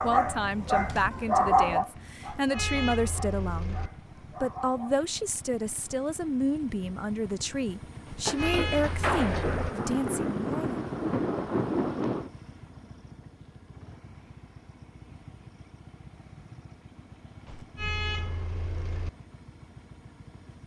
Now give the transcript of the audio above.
While Time jumped back into the dance, and the tree mother stood alone. But although she stood as still as a moonbeam under the tree, she made Eric think of dancing more than.